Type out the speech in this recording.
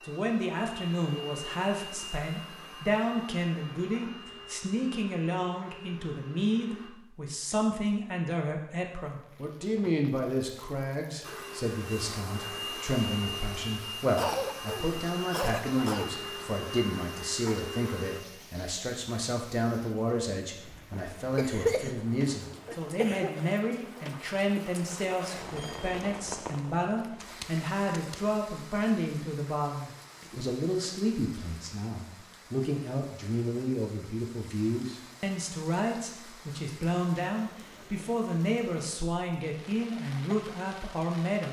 So when the afternoon was half spent, down came the goody, sneaking along into the mead with something under her apron. "What do you mean by this, Craggs?" said the Viscount, trembling with passion. "Well, I put down my pack in the leaves, for I didn't like to see or think of it, and I stretched myself down at the water's edge, and I fell into a fit of music." So they made merry and trained themselves with bannocks and butter, and had a drop of brandy into the bottle. It was a little sleepy place now, looking out dreamily over beautiful views. Hence to rights, which is blown down, before the neighbours' swine get in and root up our meadow.